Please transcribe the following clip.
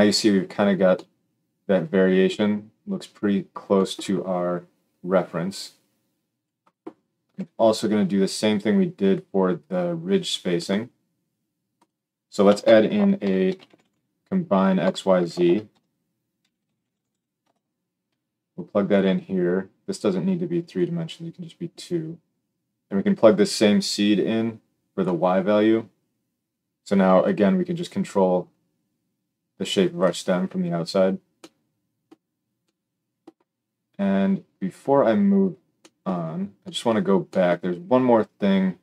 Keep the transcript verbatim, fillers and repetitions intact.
Now you see we've kind of got that variation, looks pretty close to our reference. I'm also going to do the same thing we did for the ridge spacing. So let's add in a combine X Y Z. We'll plug that in here. This doesn't need to be three-dimensional, it can just be two. And we can plug this same seed in for the Y value. So now, again, we can just control the shape of our stem from the outside. And before I move on, I just want to go back. There's one more thing